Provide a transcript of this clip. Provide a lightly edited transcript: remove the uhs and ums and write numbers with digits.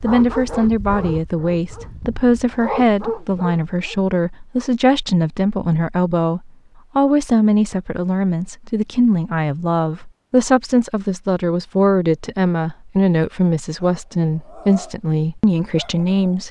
The bend of her slender body at the waist, the pose of her head, the line of her shoulder, the suggestion of dimple in her elbow, all were so many separate allurements to the kindling eye of love. The substance of this letter was forwarded to Emma in a note from Mrs. Weston, instantly, in Christian names.